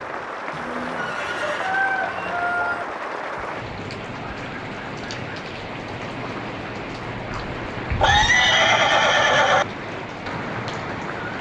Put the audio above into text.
(no speech)